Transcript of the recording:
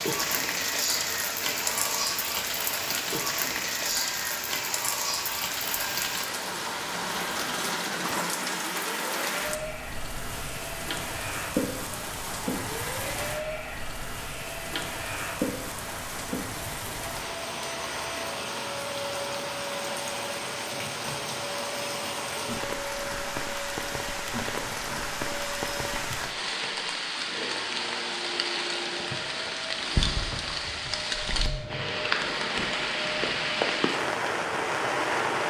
(no speech)